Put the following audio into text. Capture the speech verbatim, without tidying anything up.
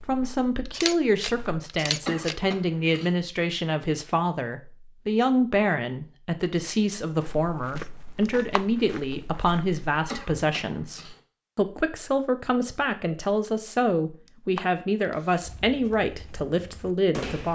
From some peculiar circumstances attending the administration of his father, the young Baron, at the decease of the former, entered immediately upon his vast possessions. Till Quicksilver comes back and tells us so, we have neither of us any right to lift the lid of the box.